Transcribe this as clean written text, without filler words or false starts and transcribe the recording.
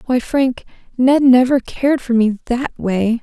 Why, Frank, Ned never cared for me that way.